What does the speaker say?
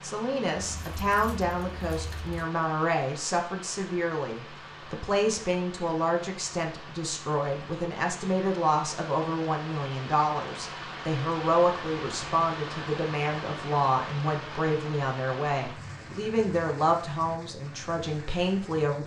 Salinas, a town down the coast near Monterey, suffered severely, the place being to a large extent destroyed, with an estimated loss of over $1 million. They heroically responded to the demand of law and went bravely on their way, leaving their loved homes and trudging painfully over